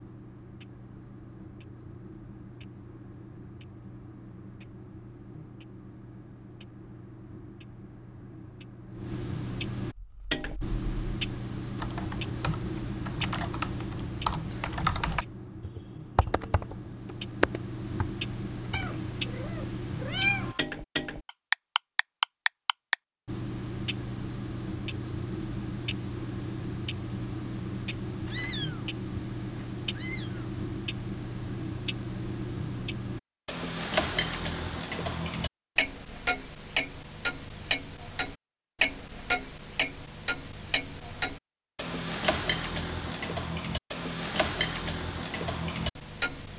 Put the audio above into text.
(no speech)